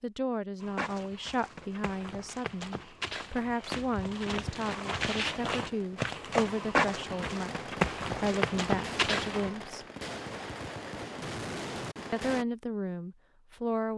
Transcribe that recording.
The door does not always shut behind us suddenly. Perhaps one who has toddled but a step or two over the threshold might, by looking back, catch a glimpse. At the other end of the room, Flora